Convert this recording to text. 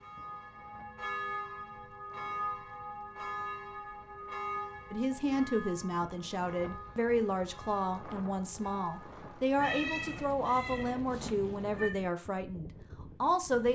His hand to his mouth and shouted, "Very large claw and one small. They are able to throw off a limb or two whenever they are frightened. Also they